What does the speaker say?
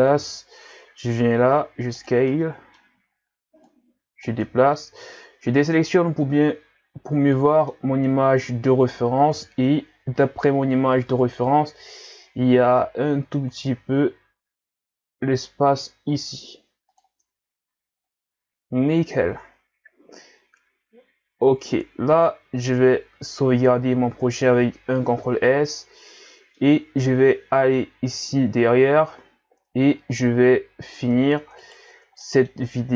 je viens là, je scale, je déplace, je désélectionne pour mieux voir mon image de référence, et d'après mon image de référence, il y a un tout petit peu l'espace ici. Nickel. Ok, là je vais sauvegarder mon projet avec un CTRL S et je vais aller ici derrière et je vais finir cette vidéo.